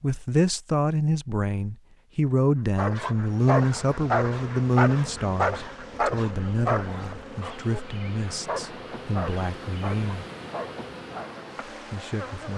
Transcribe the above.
With this thought in his brain, he rode down from the luminous upper world of the moon and stars toward the netherworld of drifting mists and black rain. He shook with